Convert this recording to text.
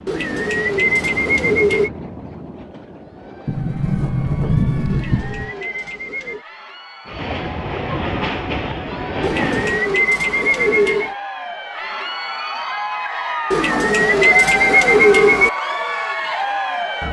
(no speech)